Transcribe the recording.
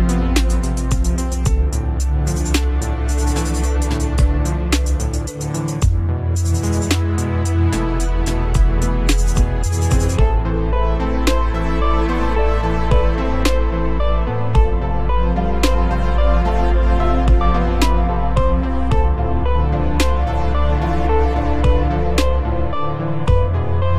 (no speech)